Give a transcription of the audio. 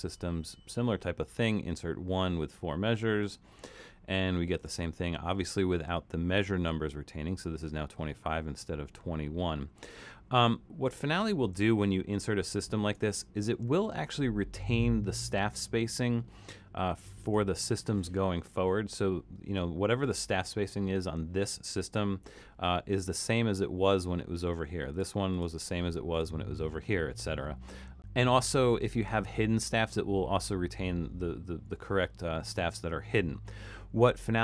systems, similar type of thing, insert 1 with 4 measures, and we get the same thing, obviously without the measure numbers retaining, so this is now 25 instead of 21. What Finale will do when you insert a system like this is it will actually retain the staff spacing for the systems going forward. So, you know, whatever the staff spacing is on this system is the same as it was when it was over here. This one was the same as it was when it was over here, etc. And also, if you have hidden staffs, it will also retain the correct staffs that are hidden. What Finale